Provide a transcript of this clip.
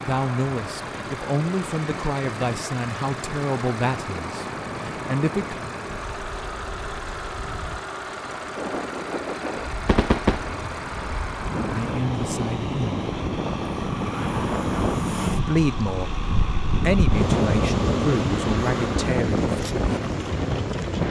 Thou knowest, if only from the cry of thy Son, how terrible that is. And if it I am beside him. Bleed more. Any mutilation, bruise, or ragged tear